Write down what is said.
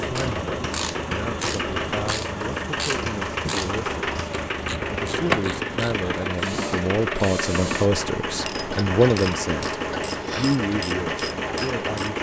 Perhaps what we're taking is realistic. But the shooters counted and had more thoughts on their posters, and one of them said, "You idiot, where are you